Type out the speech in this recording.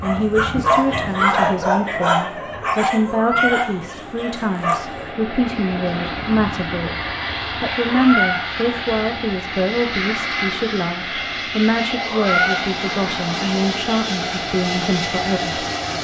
and he wishes to return to his own form. Let him bow to the east 3 times, repeating the word Matterhorn. But remember, if while he is very beast he should laugh, the magic word would be forgotten and the enchantment would be on him forever.